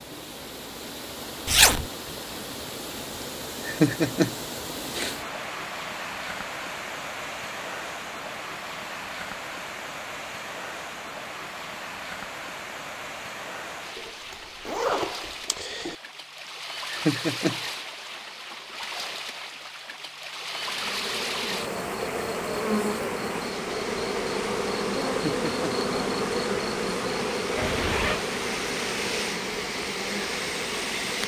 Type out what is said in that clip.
(no speech)